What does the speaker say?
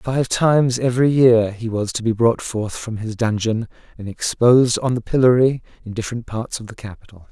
5 times every year he was to be brought forth from his dungeon and exposed on the pillory in different parts of the capital.